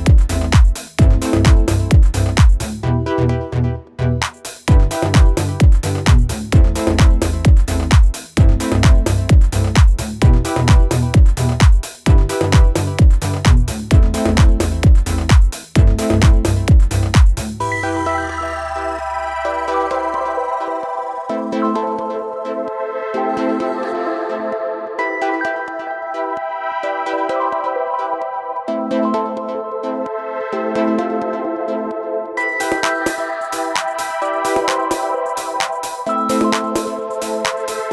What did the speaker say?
(no speech)